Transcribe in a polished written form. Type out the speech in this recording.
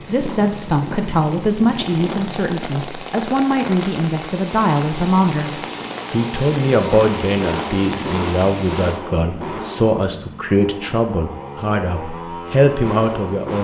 This said stump could tell with as much ease and certainty as one might read the index of a dial or thermometer. He told me about Ben and being in love with that girl so as to create trouble. Hard up. Help him out of your own